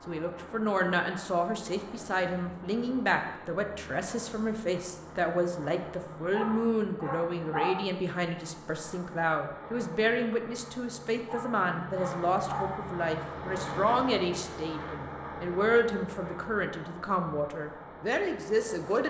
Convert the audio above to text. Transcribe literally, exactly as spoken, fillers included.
So he looked for Norna and saw her safe beside him, flinging back the wet tresses from her face that was like the full moon glowing radiant behind a dispersing cloud. He was bearing witness to his faith as a man that has lost hope of life, when a strong eddy stayed him and whirled him from the current into the calm water. "There exists a golden